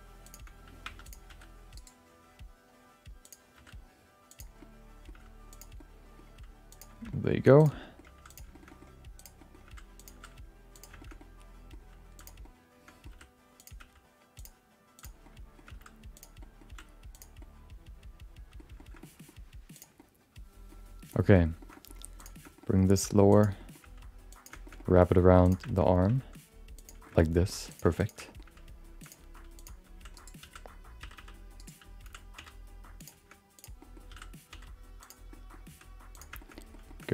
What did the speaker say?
There you go. Okay, bring this lower, wrap it around the arm, like this, perfect.